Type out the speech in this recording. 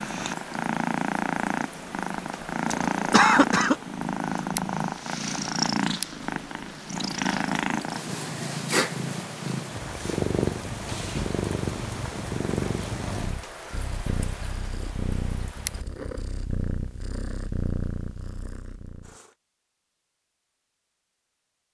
(no speech)